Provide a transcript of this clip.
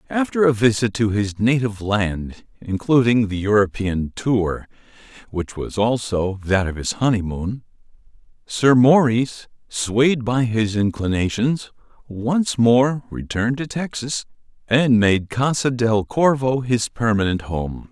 After a visit to his native land, including the European tour, which was also that of his honeymoon, Sir Maurice, swayed by his inclinations, once more returned to Texas and made Casa del Corvo his permanent home.